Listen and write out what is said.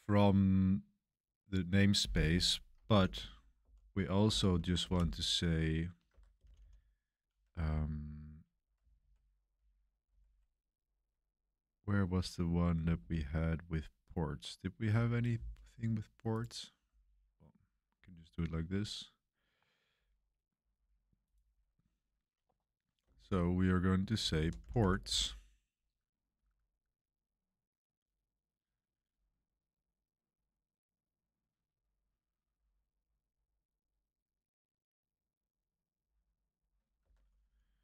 from the namespace, but we also just want to say where was the one that we had with ports? Did we have anything with ports? Well, we can just do it like this. So we are going to say ports